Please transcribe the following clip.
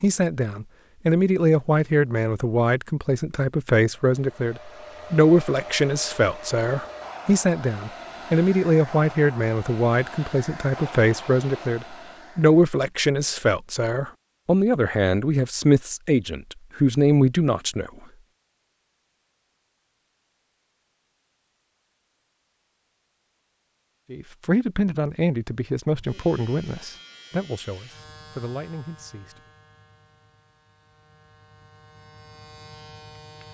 He sat down, and immediately a white-haired man with a wide, complacent type of face rose and declared, "No reflection is felt, sir." He sat down, and immediately a white-haired man with a wide, complacent type of face rose and declared, "No reflection is felt, sir." On the other hand, we have Smith's agent, whose name we do not know. For he depended on Andy to be his most important witness. That will show us, for the lightning had ceased.